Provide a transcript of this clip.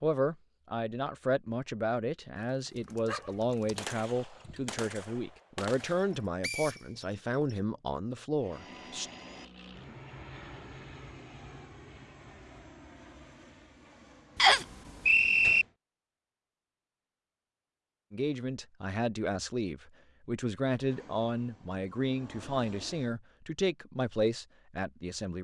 However, I did not fret much about it, as it was a long way to travel to the church every week. When I returned to my apartments, I found him on the floor. Engagement, I had to ask leave, which was granted on my agreeing to find a singer to take my place at the assembly.